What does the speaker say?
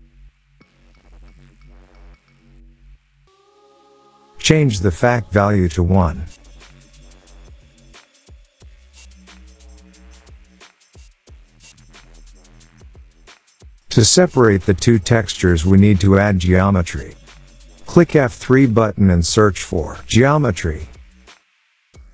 Change the fact value to 1. To separate the two textures, we need to add geometry. Click F3 button and search for Geometry.